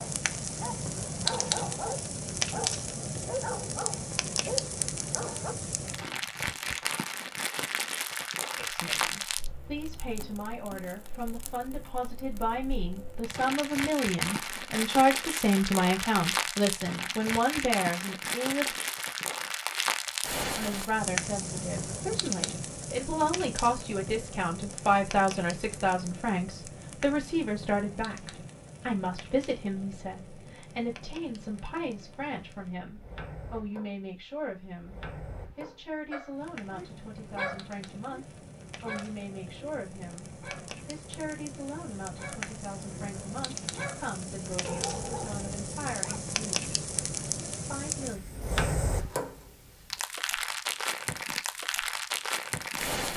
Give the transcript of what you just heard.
Please pay to my order from the fund deposited by me the sum of $1 million and charge the same to my account. Listen, when one bears an illness is rather sensitive. Certainly. It will only cost you a discount of 5,000 or 6,000 francs. The receiver started back. I must visit him, he said, and obtain some pious grant from him. Oh, you may make sure of him. His charities alone amount to 20,000 francs a month. Oh, you may make sure of him. His charities alone amount to 20,000 francs a month. Come, said Beaulieu, with a tone of entire impunity. 5 million.